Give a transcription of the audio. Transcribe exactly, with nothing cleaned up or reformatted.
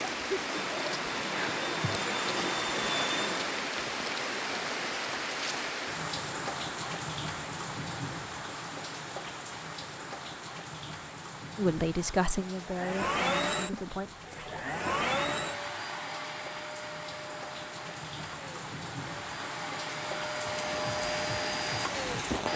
Wouldn't they discussing the barrier from a different point?